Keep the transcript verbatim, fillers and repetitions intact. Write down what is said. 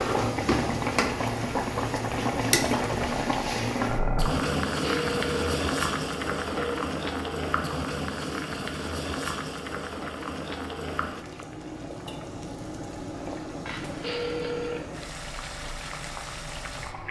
(no speech)